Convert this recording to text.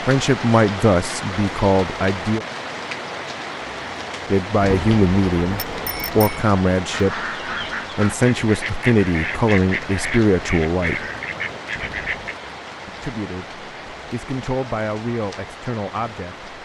Friendship might thus be called ideal by a human medium, or comradeship, and sensuous affinity coloring a spiritual light. Attributed is controlled by a real external object,